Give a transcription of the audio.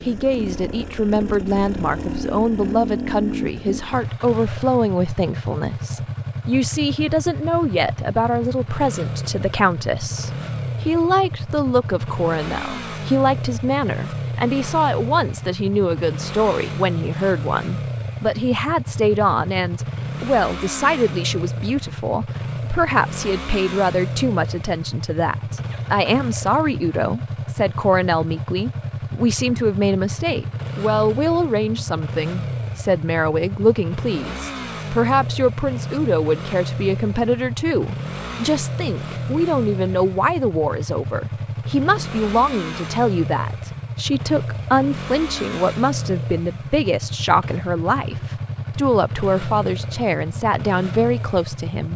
He gazed at each remembered landmark of his own beloved country, his heart overflowing with thankfulness. "You see, he doesn't know yet about our little present to the Countess. He liked the look of Coronel, he liked his manner, and he saw at once that he knew a good story when he heard one. But he had stayed on, and, well, decidedly she was beautiful. Perhaps he had paid rather too much attention to that." "I am sorry, Udo," said Coronel meekly. "We seem to have made a mistake." "Well, we'll arrange something," said Merriwig, looking pleased. "Perhaps your Prince Udo would care to be a competitor too. Just think, we don't even know why the war is over. He must be longing to tell you that." She took unflinching what must have been the biggest shock in her life, stole up to her father's chair and sat down very close to him.